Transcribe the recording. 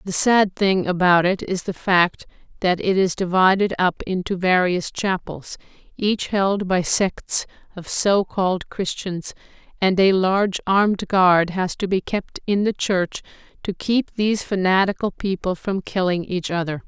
The sad thing about it is the fact that it is divided up into various chapels, each held by sects of so-called Christians, and a large armed guard has to be kept in the church to keep these fanatical people from killing each other.